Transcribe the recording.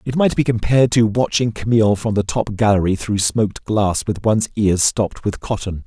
It might be compared to watching Camille from the top gallery through smoked glass with one's ears stopped with cotton.